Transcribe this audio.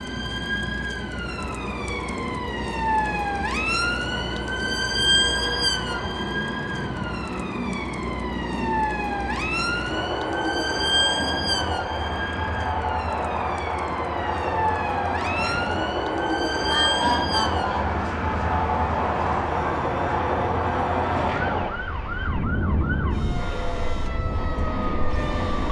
(no speech)